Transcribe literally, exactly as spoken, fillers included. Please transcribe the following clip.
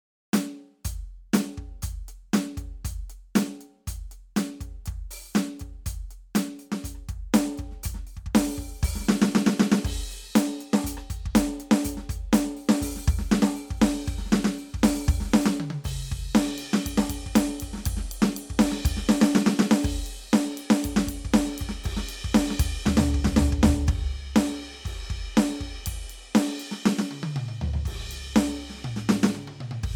(no speech)